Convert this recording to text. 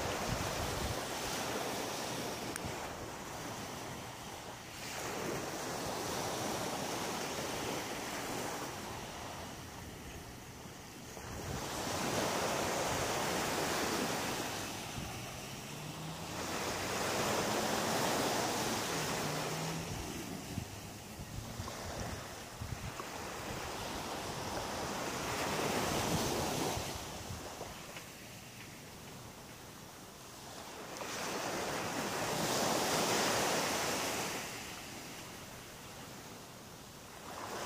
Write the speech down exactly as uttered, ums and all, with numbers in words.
(no speech)